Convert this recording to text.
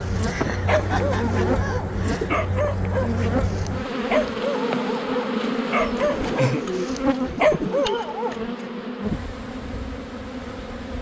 (no speech)